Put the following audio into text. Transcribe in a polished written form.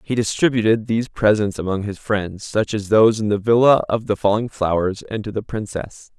He distributed these presents among his friends, such as those in the Villa of the Falling Flowers, and to the princess.